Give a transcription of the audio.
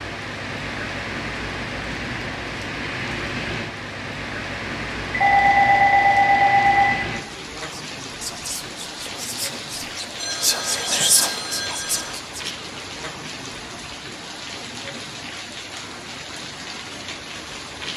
(no speech)